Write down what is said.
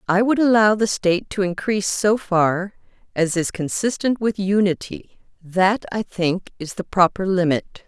I would allow the state to increase so far as is consistent with unity. That, I think, is the proper limit.